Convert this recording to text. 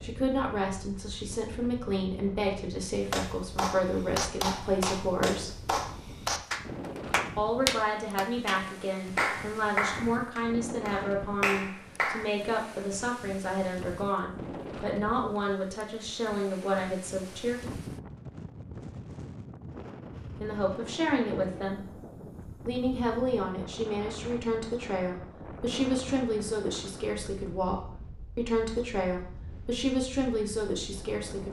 She could not rest until she sent for McLean and begged him to save Freckles from further risk in that place of horrors. All were glad to have me back again, and lavished more kindness than ever upon me to make up for the sufferings I had undergone, but not one would touch a shilling of what I had so cheerfully, in the hope of sharing it with them. Leaning heavily on it, she managed to return to the trail, but she was trembling so that she scarcely could walk.